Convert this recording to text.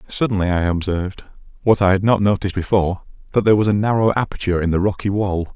Suddenly I observed, what I had not noticed before, that there was a narrow aperture in the rocky wall,